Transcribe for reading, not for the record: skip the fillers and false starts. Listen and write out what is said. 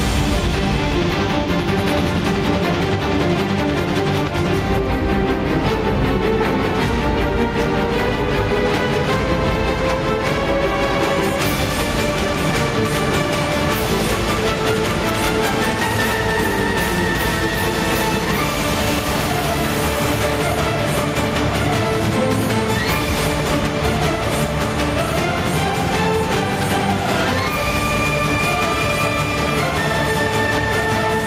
(no speech)